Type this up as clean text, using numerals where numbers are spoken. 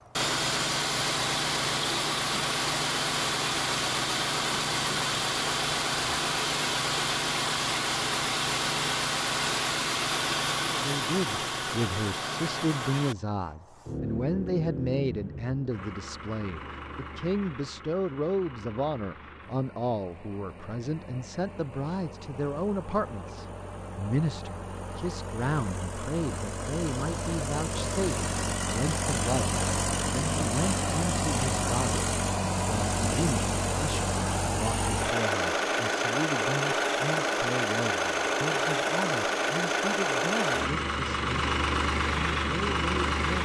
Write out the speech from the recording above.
With her sister Dunyazad. And when they had made an end of the display, the king bestowed robes of honor on all who were present and sent the brides to their own apartments. The minister kissed ground and prayed that they might be vouchsafed length of life, and he went into his garden, while Karima walked before him and saluted them and farewell. Robes of honor and treated them with distinction.